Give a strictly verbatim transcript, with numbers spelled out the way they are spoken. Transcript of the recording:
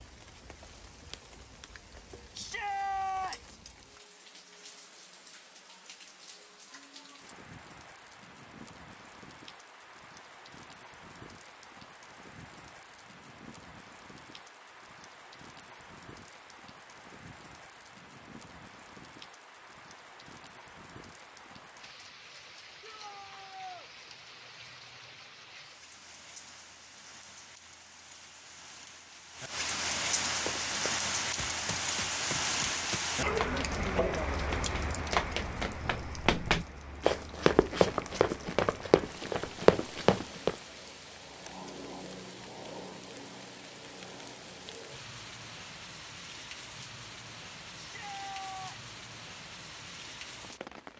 Shit!